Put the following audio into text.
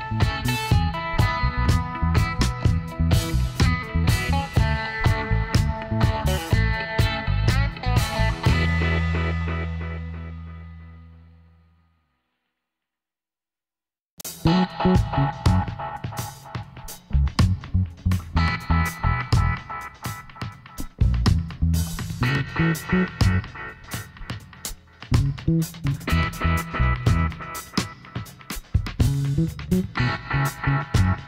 (no speech)